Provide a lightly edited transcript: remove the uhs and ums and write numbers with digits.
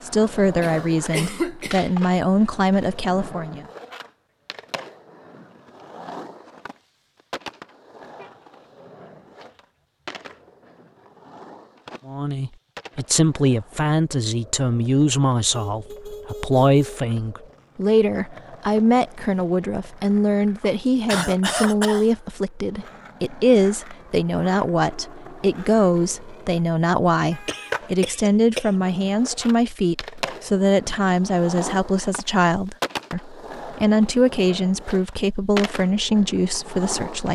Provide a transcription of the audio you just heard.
Still further, I reasoned that in my own climate of California, money, it's simply a fantasy to amuse myself, a plaything. Later, I met Colonel Woodruff and learned that he had been similarly afflicted. It is, they know not what. It goes, they know not why. It extended from my hands to my feet, so that at times I was as helpless as a child, and on 2 occasions proved capable of furnishing juice for the searchlight.